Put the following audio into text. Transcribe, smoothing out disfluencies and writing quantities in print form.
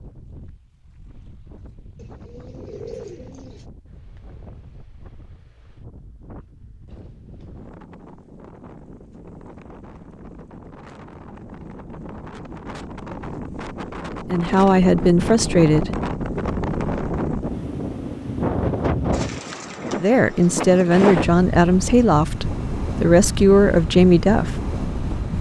And how I had been frustrated. There, instead of under John Adams' hayloft, the rescuer of Jamie Duff.